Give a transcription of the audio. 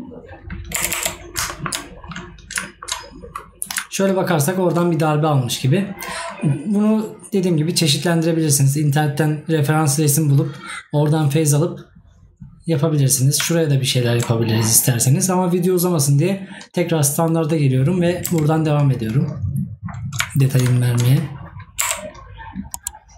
Şöyle bakarsak oradan bir darbe almış gibi. Bunu dediğim gibi çeşitlendirebilirsiniz. İnternetten referans resim bulup oradan feyz alıp yapabilirsiniz. Şuraya da bir şeyler yapabiliriz isterseniz. Ama video uzamasın diye tekrar standarda geliyorum ve buradan devam ediyorum detayını vermeye.